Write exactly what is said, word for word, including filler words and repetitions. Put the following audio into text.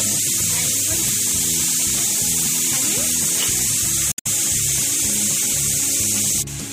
(no speech)